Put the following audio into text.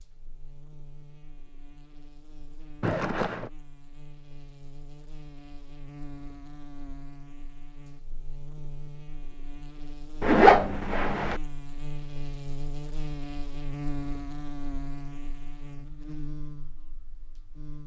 (no speech)